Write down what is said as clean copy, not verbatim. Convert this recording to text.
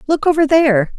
Look over there.